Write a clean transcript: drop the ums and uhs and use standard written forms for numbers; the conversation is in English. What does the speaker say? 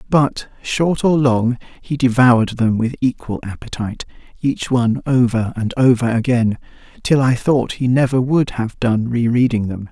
But, short or long, he devoured them with equal appetite, each one over and over again, till I thought he never would have done rereading them.